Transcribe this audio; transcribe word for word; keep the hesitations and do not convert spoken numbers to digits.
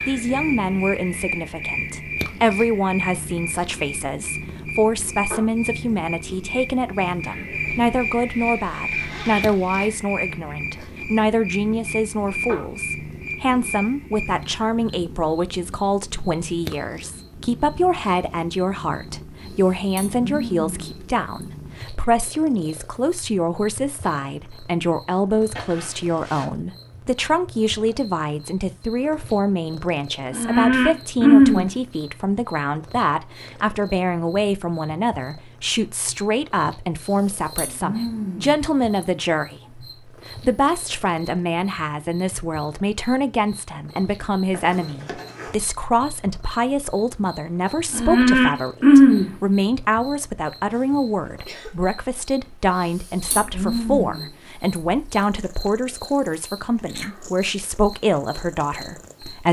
These young men were insignificant. Everyone has seen such faces. Four specimens of humanity taken at random, neither good nor bad, neither wise nor ignorant, neither geniuses nor fools. Handsome, with that charming April which is called twenty years. Keep up your head and your heart. Your hands and your heels keep down. Press your knees close to your horse's side and your elbows close to your own. The trunk usually divides into three or four main branches, about fifteen or twenty feet from the ground that, after bearing away from one another, shoot straight up and form separate summits. Gentlemen of the jury, the best friend a man has in this world may turn against him and become his enemy. This cross and pious old mother never spoke to Favourite, remained hours without uttering a word, breakfasted, dined, and supped for four, and went down to the porter's quarters for company, where she spoke ill of her daughter.